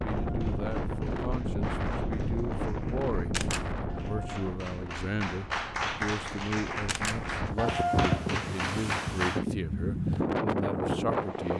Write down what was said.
we do that for conscience as we do for glory. The virtue of Alexander appears to me as much lovely in his great theater when that of Socrates